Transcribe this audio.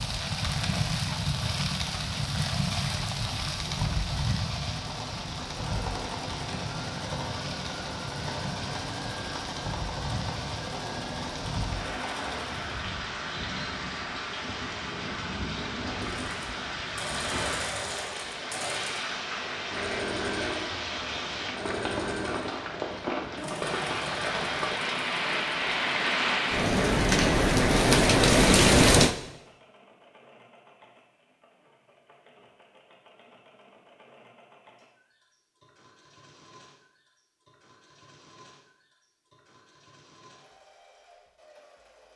(no speech)